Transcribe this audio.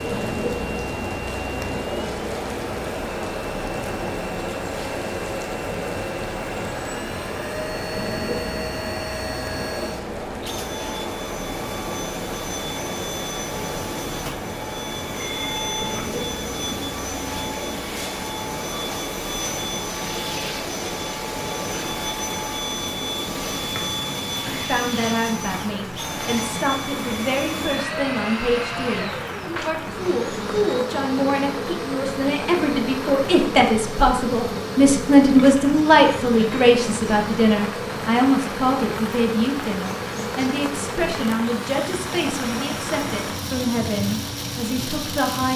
Found that artifact, mate, and stopped it the very first thing on page 3. You are cool, John Moore, and I hate you worse than I ever did before, if that is possible. Miss Clinton was delightfully gracious about the dinner. I almost called it the debut dinner. And the expression on the judge's face when he accepted from heaven as he took the high